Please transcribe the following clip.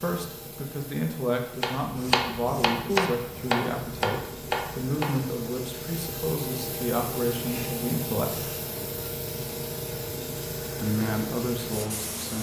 First, because the intellect does not move the bodily except through the appetite, the movement of which presupposes the operation of the intellect. And man, other souls